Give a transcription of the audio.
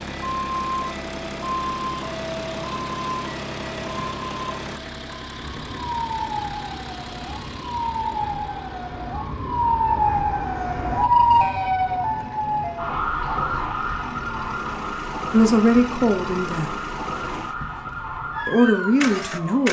and was already cold and dead. In order really to know